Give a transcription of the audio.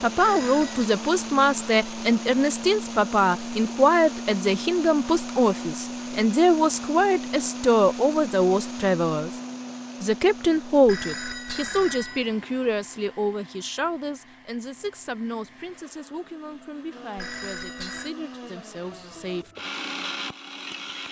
Papa wrote to the postmaster, and Ernestine's papa inquired at the Hingham post office, and there was quite a stir over the lost travelers. The captain halted, his soldiers peering curiously over his shoulders, and the 6 sub-North princesses looking on from behind where they considered themselves safe.